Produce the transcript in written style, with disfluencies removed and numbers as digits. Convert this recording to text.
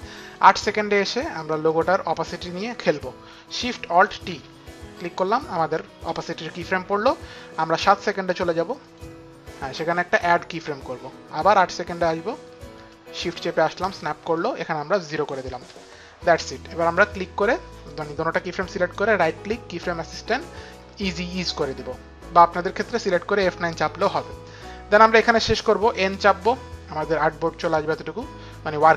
8 সেকেন্ডে এসে আমরা লোগোটার অপাসিটি নিয়ে খেলবো। শিফট অল্ট টি ক্লিক করলাম, আমাদের অপাসিটির কি ফ্রেম পড়লো। আমরা 7 সেকেন্ডে চলে যাব, হ্যাঁ সেখানে একটা অ্যাড কি ফ্রেম করবো। আবার 8 সেকেন্ডে আসবো, শিফট চেপে আসলাম, স্ন্যাপ করলো, এখানে আমরা 0 করে দিলাম। That's it. এবার আমরা ক্লিক করে দোনোটা কি ফ্রেম সিলেক্ট করে রাইট ক্লিক, কি ফ্রেম অ্যাসিস্ট্যান্ট ইজ করে দিব, বা আপনাদের ক্ষেত্রে সিলেক্ট করে F9 চাপলেও হবে। দেন আমরা এখানে শেষ করব, N চাপবো, আমাদের আর্টবোর্ড চলে আসবে এতটুকু, মানে